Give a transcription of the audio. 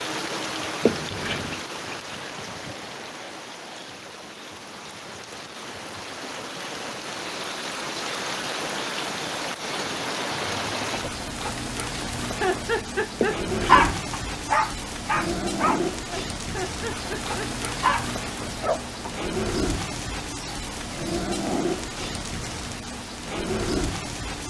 (no speech)